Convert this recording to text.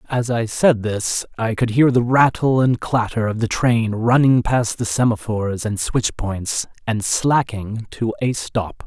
As I said this, I could hear the rattle and clatter of the train running past the semaphores and switch points and slacking to a stop.